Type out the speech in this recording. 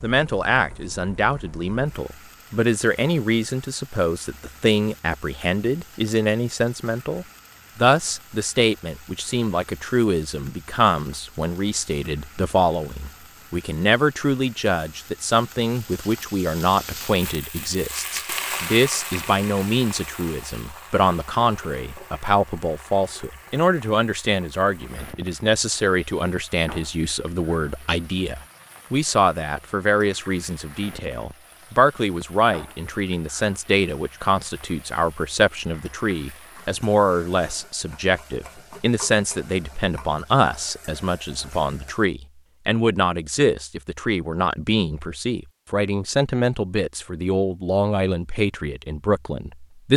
The mental act is undoubtedly mental, but is there any reason to suppose that the thing apprehended is in any sense mental? Thus, the statement, which seemed like a truism, becomes, when restated, the following. We can never truly judge that something with which we are not acquainted exists. This is by no means a truism, but on the contrary, a palpable falsehood. In order to understand his argument, it is necessary to understand his use of the word idea. We saw that, for various reasons of detail, Berkeley was right in treating the sense data which constitutes our perception of the tree as more or less subjective, in the sense that they depend upon us as much as upon the tree, and would not exist if the tree were not being perceived. Writing sentimental bits for the old Long Island Patriot in Brooklyn, this